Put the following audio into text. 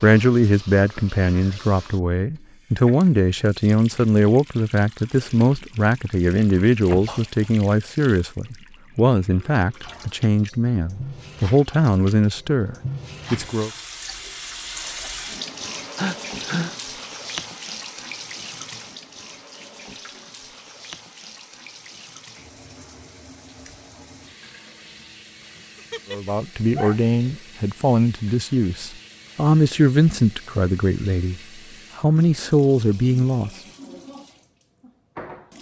Gradually his bad companions dropped away, until one day Chatillon suddenly awoke to the fact that this most rackety of individuals was taking life seriously, was, in fact, a changed man. The whole town was in a stir. Its growth... about to be ordained had fallen into disuse. "Ah, Monsieur Vincent," cried the great lady, "how many souls are being lost!"